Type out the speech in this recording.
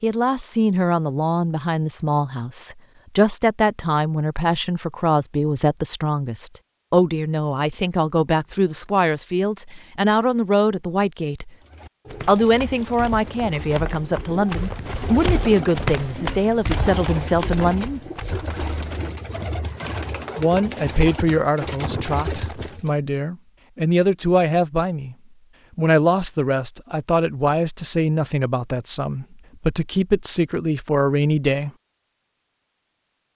He had last seen her on the lawn behind the Small House, just at that time when her passion for Crosbie was at the strongest. "Oh dear, no. I think I'll go back through the Squire's fields, and out on the road at the Whitegate. I'll do anything for him I can if he ever comes up to London. Wouldn't it be a good thing, Mrs. Dale, if he settled himself in London?" "One, I paid for your articles, Trot, my dear, and the other 2 I have by me. When I lost the rest, I thought it wise to say nothing about that sum, but to keep it secretly for a rainy day."